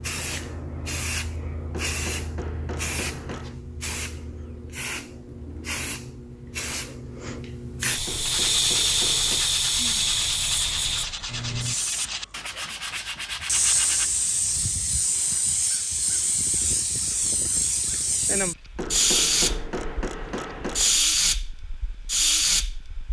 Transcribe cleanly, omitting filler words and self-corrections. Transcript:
(no speech)